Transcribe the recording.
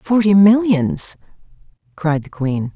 40 millions!" cried the Queen.